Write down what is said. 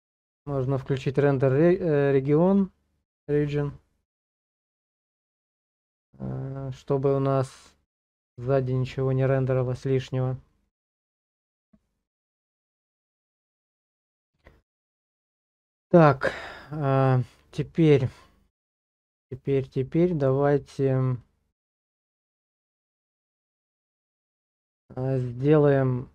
Можно включить рендер регион, region, чтобы у нас сзади ничего не рендерилось лишнего. Так, теперь давайте сделаем